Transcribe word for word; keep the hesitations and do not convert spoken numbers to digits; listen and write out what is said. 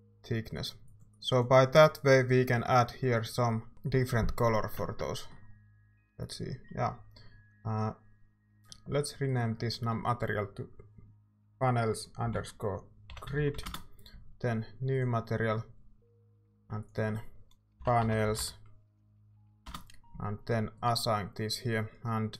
thickness. So by that way we can add here some different color for those. Let's see, yeah. Uh, let's rename this num material to panels underscore grid, then new material, and then panels, and then assign this here. And